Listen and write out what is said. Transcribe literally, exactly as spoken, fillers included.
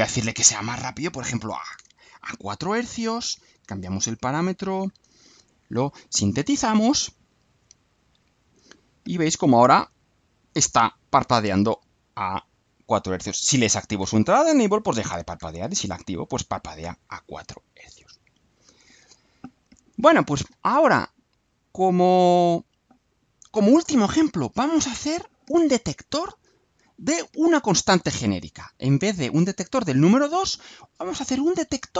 a decirle que sea más rápido, por ejemplo, a, a cuatro hercios, cambiamos el parámetro, lo sintetizamos y veis como ahora está parpadeando a cuatro hercios. Si le desactivo su entrada de enable, pues deja de parpadear, y si la activo, pues parpadea a cuatro hercios. Bueno, pues ahora, como, como último ejemplo, vamos a hacer un detector de una constante genérica. En vez de un detector del número dos, vamos a hacer un detector